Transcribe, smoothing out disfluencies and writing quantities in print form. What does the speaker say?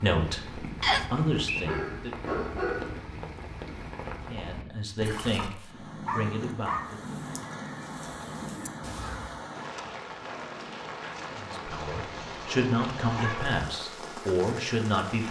Note, others think that can, as they think, bring it about. His power should not come to pass, or should not be